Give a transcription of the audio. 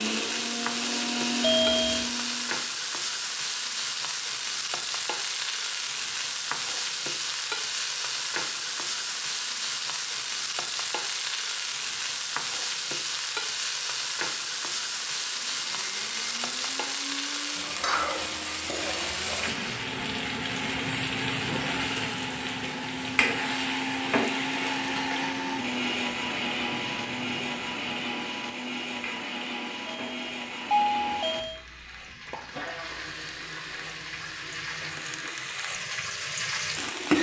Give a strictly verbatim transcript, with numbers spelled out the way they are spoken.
(no speech)